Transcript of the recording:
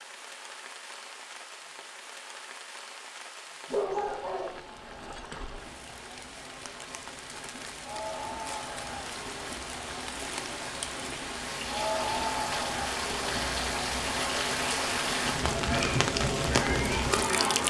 (no speech)